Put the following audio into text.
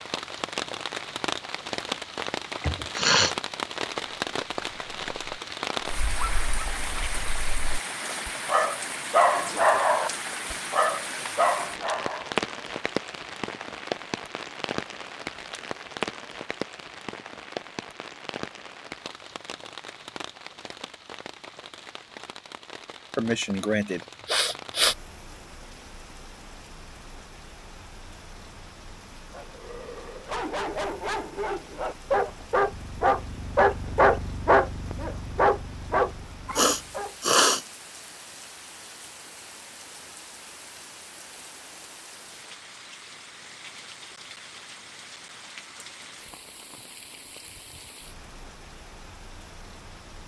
Permission granted.